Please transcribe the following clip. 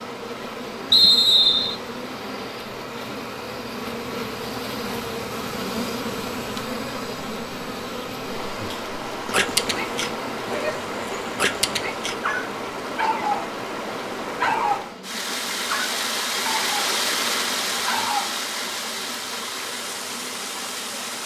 (no speech)